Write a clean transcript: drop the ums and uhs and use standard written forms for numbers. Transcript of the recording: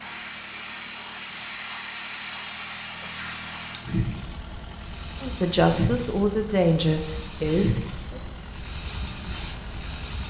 The justice or the danger is